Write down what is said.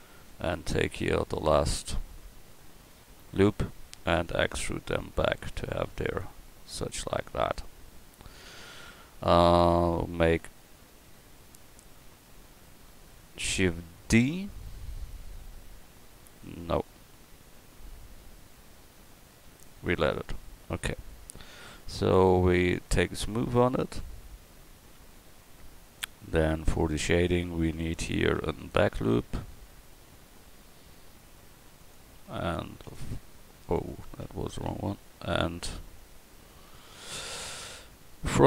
and take here the last loop and extrude them back to have their such like that. Make Shift D. No. Relet it. Okay. So we take a smooth on it. Then for the shading we need here a back loop. And oh, that was the wrong one. And